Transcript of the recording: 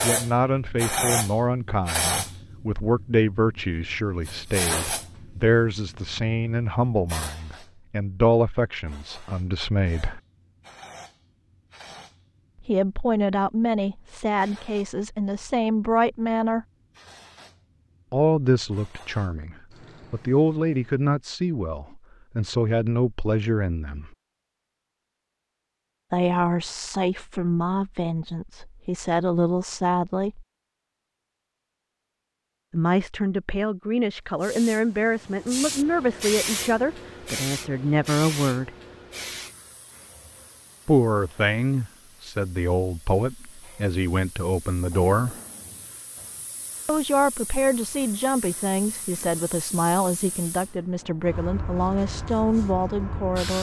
yet not unfaithful nor unkind, with workday virtues surely stayed. Theirs is the sane and humble mind, and dull affections undismayed. He had pointed out many sad cases in the same bright manner. All this looked charming, but the old lady could not see well, and so had no pleasure in them. "They are safe from my vengeance," he said a little sadly. The mice turned a pale greenish color in their embarrassment and looked nervously at each other, but answered never a word. "Poor thing," said the old poet, as he went to open the door. "Suppose you are prepared to see jumpy things," he said with a smile as he conducted Mr. Briggerland along a stone-vaulted corridor.